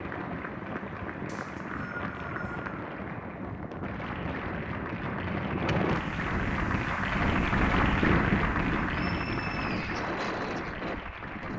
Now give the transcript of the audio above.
(no speech)